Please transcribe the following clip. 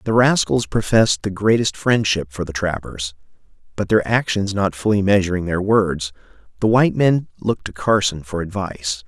The rascals professed the greatest friendship for the trappers, but their actions not fully measuring their words, the white men looked to Carson for advice.